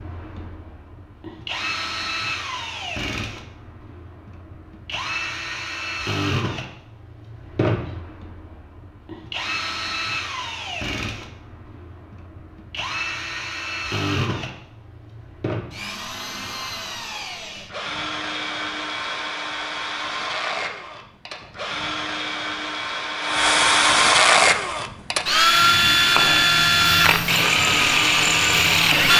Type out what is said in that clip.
(no speech)